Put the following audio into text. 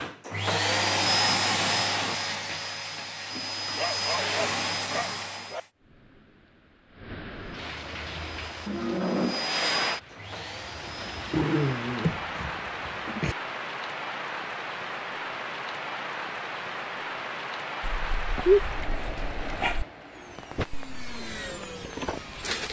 (no speech)